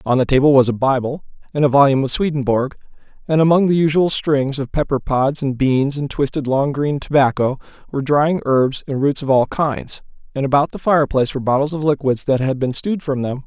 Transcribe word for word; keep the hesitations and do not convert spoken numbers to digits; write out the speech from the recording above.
On the table was a Bible and a volume of Swedenborg, and among the usual strings of pepper pods and beans and twisted long green tobacco were drying herbs and roots of all kinds, and about the fireplace were bottles of liquids that had been stewed from them